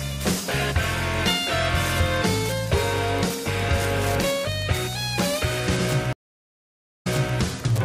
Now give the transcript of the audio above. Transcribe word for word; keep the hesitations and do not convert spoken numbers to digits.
(no speech)